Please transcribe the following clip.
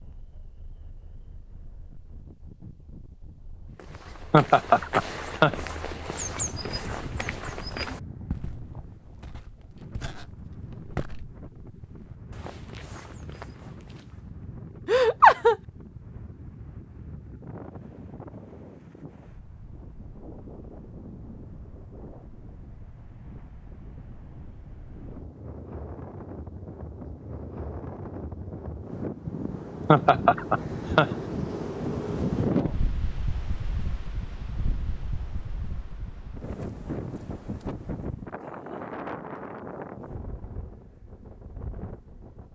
(no speech)